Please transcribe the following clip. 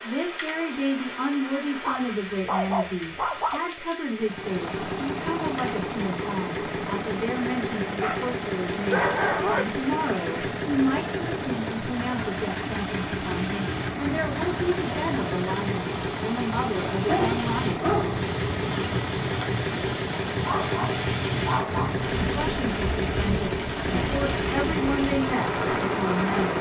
This very day the unworthy son of the great Ramesses had covered his face and trembled like a timid fawn at the bare mention of the sorcerer's name, and tomorrow he might be listening and pronounce a death sentence upon him, and there would be the den of the lioness and the mother of the young lion. Rushing to seek vengeance, they forced everyone they met to join them.